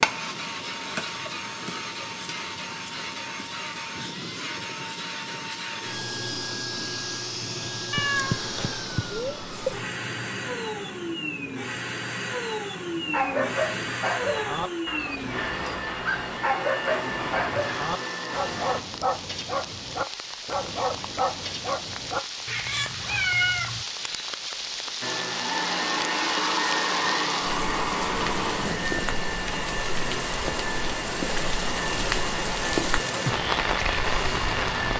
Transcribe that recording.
(no speech)